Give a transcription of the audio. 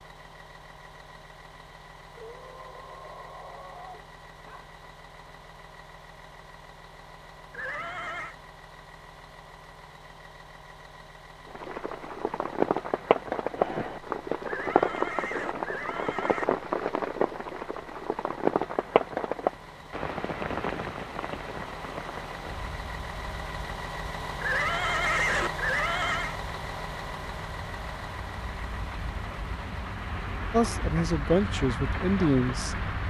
Plus, it has adventures with Indians.